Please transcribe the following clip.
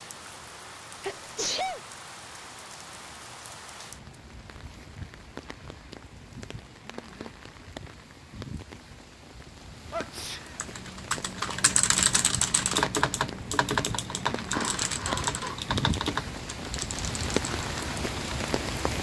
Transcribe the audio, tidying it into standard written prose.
(no speech)